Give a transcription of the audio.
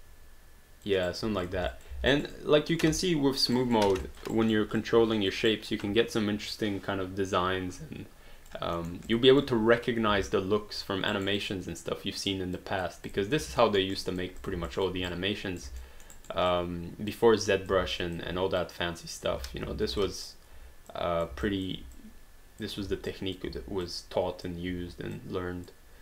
Yeah, something like that. And like you can see with smooth mode, when you're controlling your shapes, you can get some interesting kind of designs, and you'll be able to recognize the looks from animations and stuff you've seen in the past, because this is how they used to make pretty much all the animations before ZBrush and all that fancy stuff. You know, this was this was the technique that was taught and used and learned.